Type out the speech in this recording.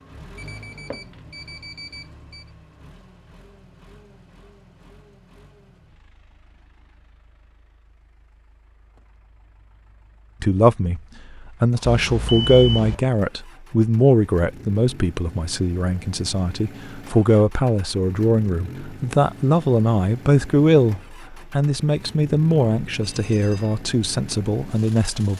To love me, and that I shall forego my garret with more regret than most people of my silly rank in society forego a palace or a drawing-room, that Lovell and I both grew ill, and this makes me the more anxious to hear of our too sensible and inestimable